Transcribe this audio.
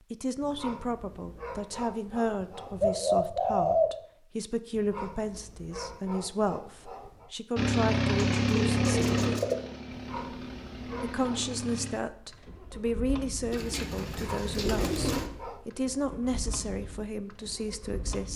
It is not improbable that, having heard of his soft heart, his peculiar propensities, and his wealth, she contrived to introduce herself. The consciousness that, to be really serviceable to those he loves, it is not necessary for him to cease to exist.